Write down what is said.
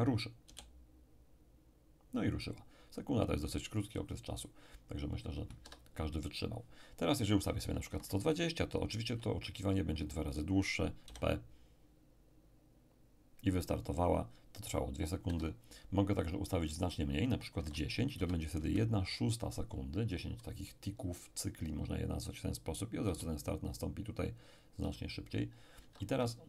ruszy. No i ruszyła. Sekunda to jest dosyć krótki okres czasu, także myślę, że każdy wytrzymał. Teraz jeżeli ustawię sobie na przykład 120, to oczywiście to oczekiwanie będzie 2 razy dłuższe, P, i wystartowała, to trwało 2 sekundy. Mogę także ustawić znacznie mniej, na przykład 10 i to będzie wtedy 1/6 sekundy, 10 takich tików, cykli, można je nazwać w ten sposób i od razu ten start nastąpi tutaj znacznie szybciej. I teraz